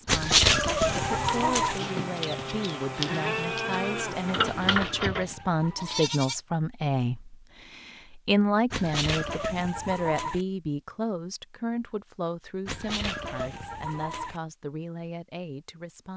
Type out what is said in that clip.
The relay at B would be magnetized and its armature respond to signals from A. In like manner, if the transmitter at B be closed, current would flow through similar parts and thus cause the relay at A to respond.